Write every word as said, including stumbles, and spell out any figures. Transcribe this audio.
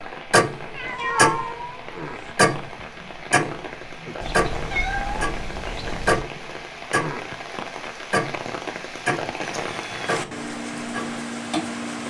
(no speech)